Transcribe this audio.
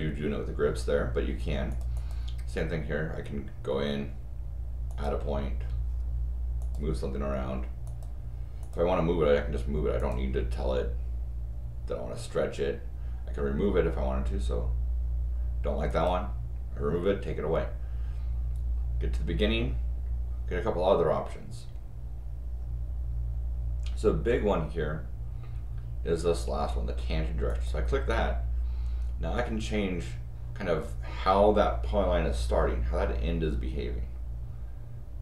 you're doing it with the grips there, but you can. Same thing here, I can go in, add a point, move something around. If I want to move it, I can just move it. I don't need to tell it that I want to stretch it. I can remove it if I wanted to, so don't like that one. I remove it, take it away. Get to the beginning, get a couple other options. So a big one here is this last one, the tangent direction. So I click that. Now I can change kind of how that polyline is starting, how that end is behaving.